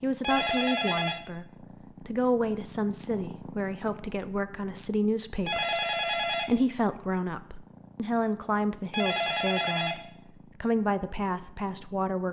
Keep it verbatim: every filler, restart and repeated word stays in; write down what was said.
He was about to leave Winesburg, to go away to some city where he hoped to get work on a city newspaper, and he felt grown up. And Helen climbed the hill to the fairground, coming by the path past Waterworks